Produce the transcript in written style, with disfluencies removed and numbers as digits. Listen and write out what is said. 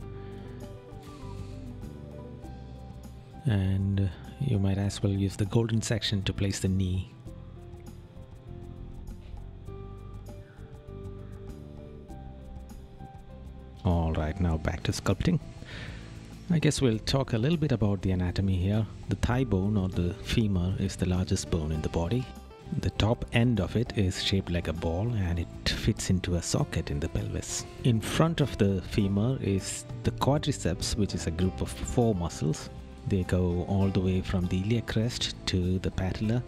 And you might as well use the golden section to place the knee. Alright, now back to sculpting. I guess we'll talk a little bit about the anatomy here. The thigh bone, or the femur, is the largest bone in the body. The top end of it is shaped like a ball and it fits into a socket in the pelvis. In front of the femur is the quadriceps, which is a group of 4 muscles. They go all the way from the iliac crest to the patella,